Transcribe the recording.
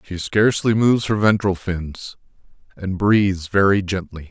She scarcely moves her ventral fins and breathes very gently.